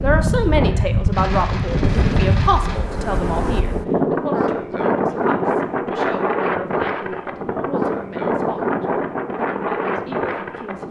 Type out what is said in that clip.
There are so many tales about Robin Hood that it would be impossible to tell them all here, and one or two will suffice to show the manner of life in the woods of Men's Holland.